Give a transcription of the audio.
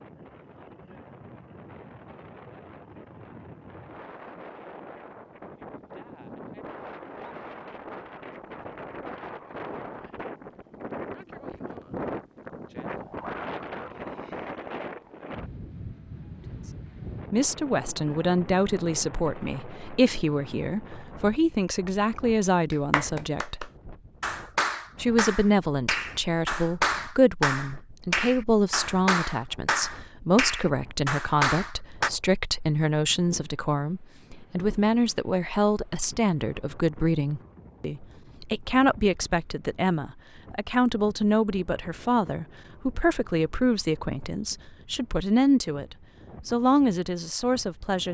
Mr. Weston would undoubtedly support me, if he were here, for he thinks exactly as I do on the subject. She was a benevolent, charitable, good woman, and capable of strong attachments, most correct in her conduct, strict in her notions of decorum, and with manners that were held a standard of good breeding. It cannot be expected that Emma, accountable to nobody but her father, who perfectly approves the acquaintance, should put an end to it, so long as it is a source of pleasure